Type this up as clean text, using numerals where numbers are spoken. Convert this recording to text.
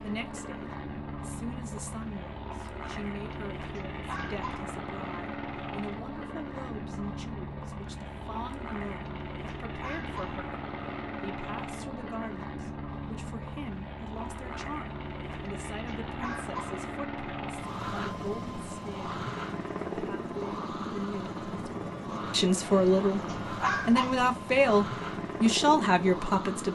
The next day, as soon as the sun rose, she made her appearance decked as a bride in the wonderful robes and jewels which the fond groom had prepared for her. He passed through the gardens, which for him had lost their charm, and the sight of the princess's footprints on a golden stand for a little, and then without fail you shall have your puppets to